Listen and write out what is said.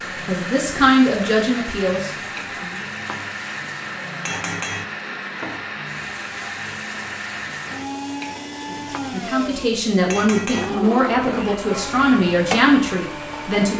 As this kind of judging appeals and computation that one would think more applicable to astronomy or geometry than to